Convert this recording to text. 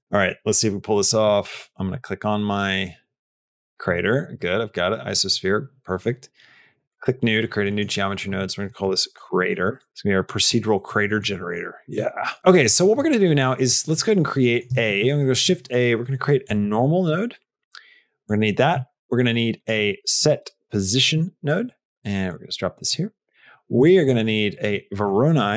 All right, let's see if we pull this off. I'm going to click on my crater. Good, I've got it. Isosphere, perfect. Click new to create a new geometry node. So we're going to call this crater. It's going to be our procedural crater generator. Yeah. Okay, so what we're going to do now is let's go ahead and create I'm going to go Shift A. We're going to create a normal node. We're going to need that. We're going to need a set position node. And we're going to drop this here. We are going to need a Voronoi